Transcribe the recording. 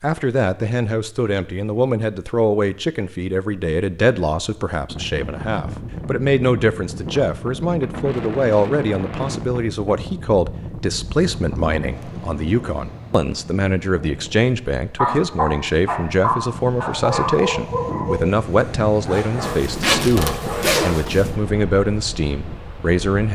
After that, the hen house stood empty, and the woman had to throw away chicken feed every day at a dead loss of perhaps a shave and a half. But it made no difference to Jeff, for his mind had floated away already on the possibilities of what he called displacement mining on the Yukon. Mullins, the manager of the Exchange Bank, took his morning shave from Jeff as a form of resuscitation, with enough wet towels laid on his face to stew him, and with Jeff moving about in the steam, razor in hand,